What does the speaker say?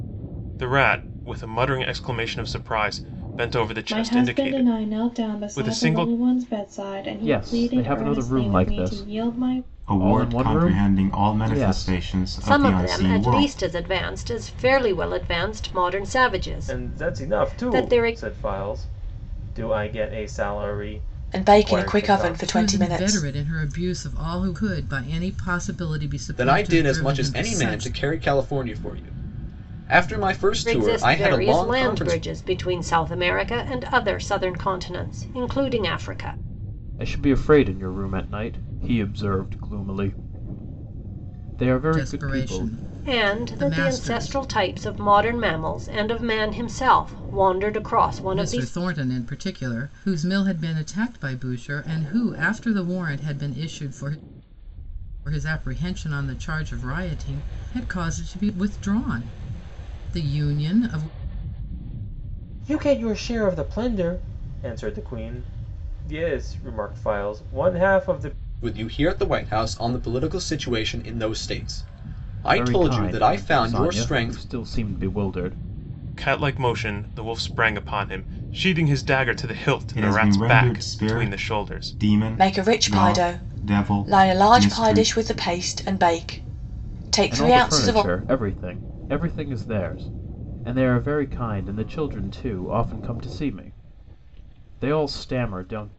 The rat, with a muttering exclamation of surprise, bent over the chest indicated. My husband and I knelt down beside the little one's bedside, and he pleaded earnestly with me to yield my... A ward comprehending all manifestations of the unseen world. Some of them at least as advanced as fairly well advanced modern savages. And that's enough too, said Files. Do I get a salary? And bake in a quick oven for 20 minutes. Inveterate in her abuse of all who could by any possibility be supposed to... That I did as much as any man to carry California for you. After my first tour, I had a long land bridges between South America and other southern continents, including Africa. I should be afraid in your room at night, he observed gloomily. They are very good people. And that the ancestral types of modern mammals and of man himself wandered across one of these... Mr. Thornton in particular, whose mill had been attacked by Boucher, and who, after the warrant had been issued for his apprehension on the charge of rioting, had caused it to be withdrawn. The Union of... You get your share of the plunder, answered the Queen. Yes, remarked Files, 1/2 of the... With you here at the White House on the political situation in those states. I told you that I found your strength... Still seemed bewildered. Cat-like motion, the wolf sprang upon him, sheathing his dagger to the hilt in the rat's back between the shoulders. Demon, make a rich pie dough. Devil, line a large pie dish with the paste and bake. Take 3 ounces of... Everything is theirs, and they are very kind, and the children, too, often come to see me. They all stammer, don't